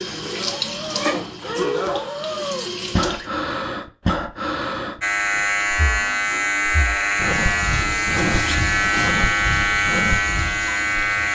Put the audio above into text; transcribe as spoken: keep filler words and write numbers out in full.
(no speech)